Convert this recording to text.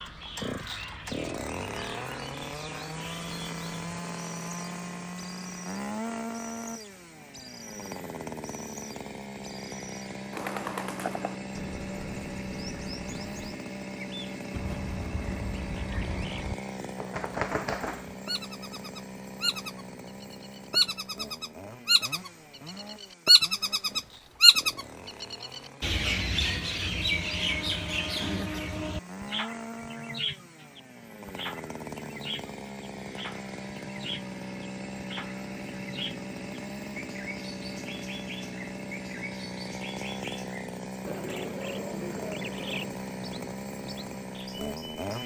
(no speech)